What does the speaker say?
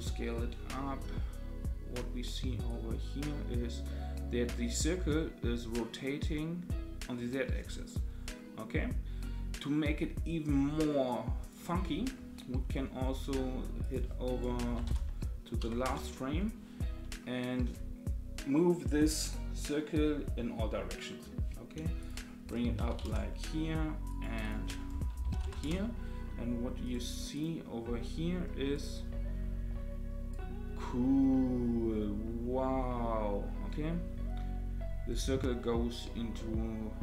scale it up, what we see over here is that the circle is rotating on the z-axis. Okay, to make it even more funky, we can also hit over to the last frame and move this circle in all directions. Okay, bring it up like here and here, and what you see over here is cool. Wow. Okay, the circle goes into